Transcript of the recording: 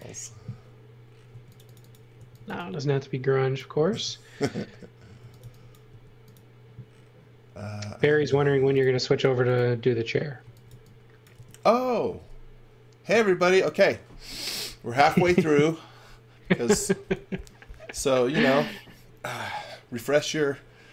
No, it doesn't have to be grunge, of course. Barry's wondering when you're going to switch over to do the chair. Oh, hey everybody. Okay, we're halfway through. So you know, refresh your